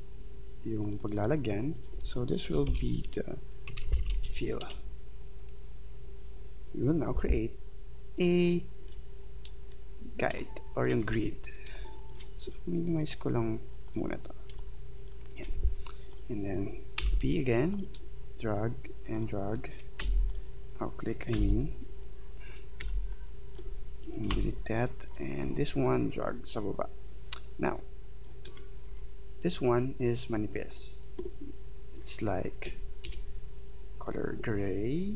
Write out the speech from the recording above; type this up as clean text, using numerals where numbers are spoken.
yung paglalagyan. So this will be the fill. We will now create a guide or yung grid. So minimize ko lang muna to. Yan. And then P again, drag and drag. Click, delete that, and this one drag sa baba. Now this one is manifest. It's like color gray.